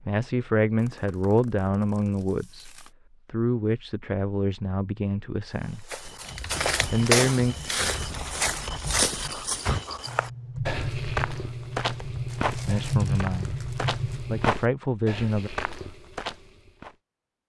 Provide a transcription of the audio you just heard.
Massy fragments had rolled down among the woods, through which the travelers now began to ascend. And there vanished from her mind, like a frightful vision of